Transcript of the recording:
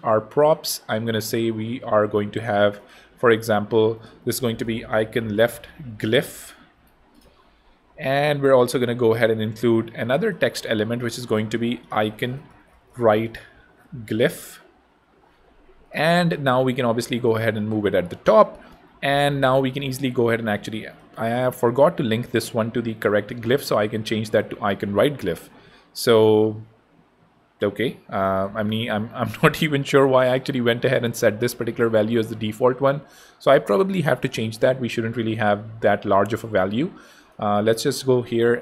our props, I'm going to say we are going to have, for example, this is going to be icon left glyph. And we're also going to go ahead and include another text element, which is going to be icon right glyph. And now we can obviously go ahead and move it at the top. And now we can easily go ahead and actually, I have forgot to link this one to the correct glyph, so I can change that to icon right glyph. So, okay, I mean, I'm not even sure why I actually went ahead and set this particular value as the default one. So I probably have to change that. We shouldn't really have that large of a value. Let's just go here